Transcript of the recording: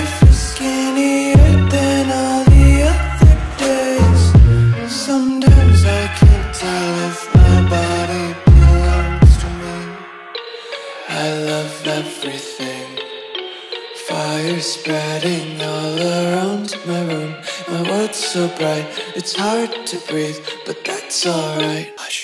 Skinnier than all the other days. Sometimes I can't tell if my body belongs to me. I love everything. Fire spreading all around my room. My world's so bright, it's hard to breathe, but that's alright.